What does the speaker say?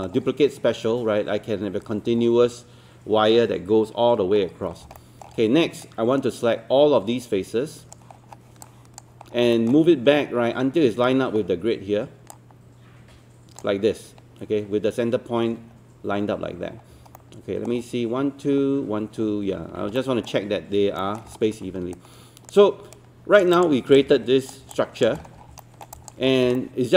duplicate special, right? I can have a continuous wire that goes all the way across. Okay, next I want to select all of these faces and move it back, right, until it's lined up with the grid here, like this. Okay, with the center point lined up like that. Okay, let me see, 1, 2, 1, 2, yeah, I just want to check that they are spaced evenly. So right now we created this structure, and it's just